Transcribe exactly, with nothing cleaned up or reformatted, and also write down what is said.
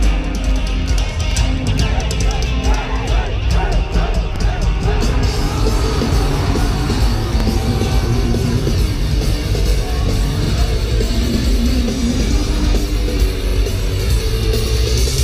(no speech)